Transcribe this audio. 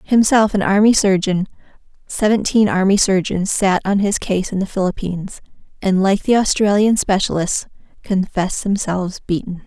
Himself an army surgeon, 17 army surgeons sat on his case in the Philippines, and like the Australian specialists, confessed themselves beaten.